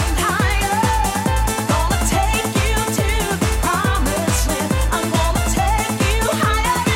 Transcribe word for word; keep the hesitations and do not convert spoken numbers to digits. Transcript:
(no speech)